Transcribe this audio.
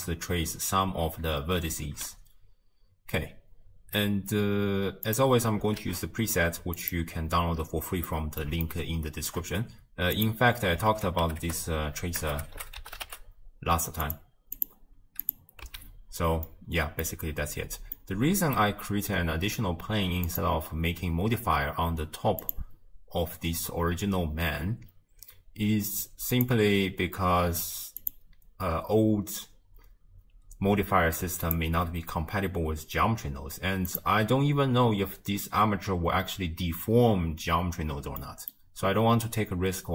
to trace some of the vertices. Okay, and as always, I'm going to use the preset, which you can download for free from the link in the description. In fact, I talked about this tracer last time. So yeah, basically that's it. The reason I created an additional plane instead of making modifier on the top of this original man is simply because old modifier system may not be compatible with geometry nodes, and I don't even know if this armature will actually deform geometry nodes or not. So I don't want to take a risk